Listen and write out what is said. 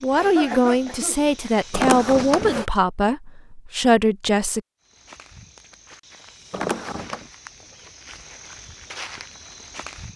What are you going to say to that terrible woman, Papa? Shuddered Jessica.